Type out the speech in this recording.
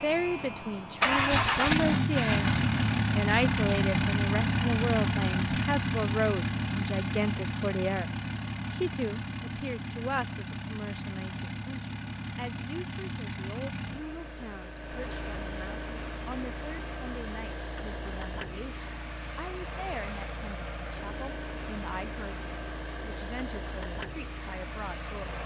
buried between treeless, sunless Sierras, and isolated from the rest of the world by impassable roads and gigantic cordilleras. Quito appears to us of the commercial 19th century as useless as the old communal towns perched on the mountains on the third Sunday night before the Annunciation. I was there in that convent chapel when I heard the bell, which is entered from the street by a broad door.